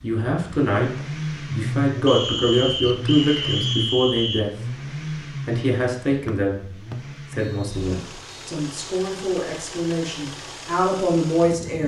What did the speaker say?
You have tonight defied God to carry off your 2 victims before their death, and He has taken them, said Monsignor. Some scornful exclamation out upon the moist air.